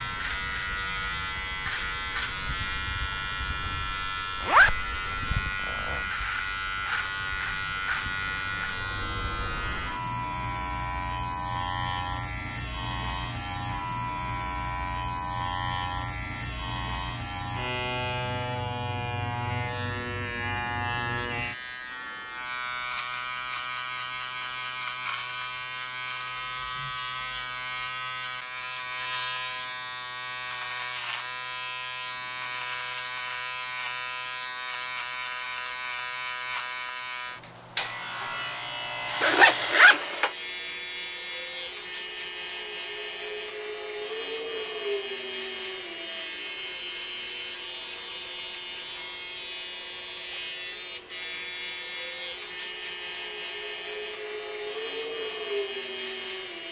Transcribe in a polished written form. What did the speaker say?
(no speech)